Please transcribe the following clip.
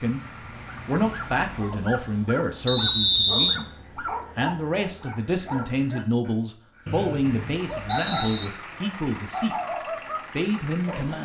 were not backward in offering their services to the regent, and the rest of the discontented nobles, following the base example with equal deceit, bade him command